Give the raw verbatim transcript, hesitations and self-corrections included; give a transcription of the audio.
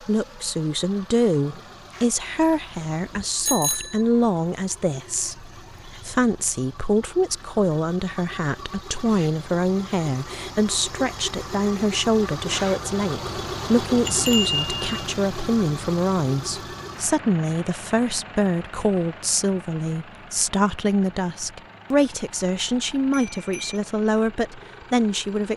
Look, Susan, do. Is her hair as soft and long as this? Fancy pulled from its coil under her hat a twine of her own hair and stretched it down her shoulder to show its length, looking at Susan to catch her opinion from her eyes. Suddenly the first bird called silverly, startling the dusk. Great exertion, she might have reached a little lower, but then she would have